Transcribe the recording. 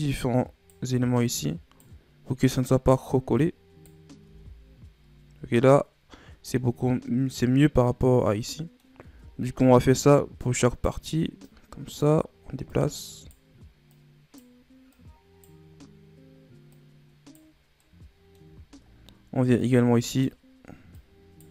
différents éléments ici pour que ça ne soit pas recollé. Ok, là c'est mieux par rapport à ici. Du coup on va faire ça pour chaque partie, comme ça on déplace. On vient également ici,